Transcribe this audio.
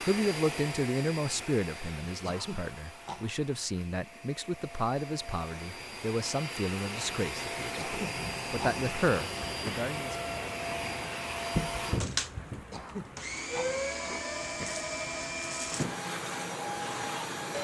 Could we have looked into the innermost spirit of him and his life's partner, we should have seen that, mixed with the pride of his poverty, there was some feeling of disgrace. But that with her, regarding his...